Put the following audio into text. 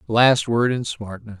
Last word in smartness.